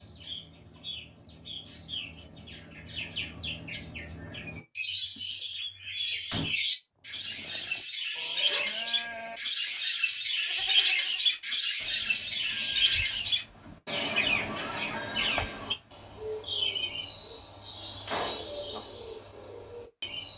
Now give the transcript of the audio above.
(no speech)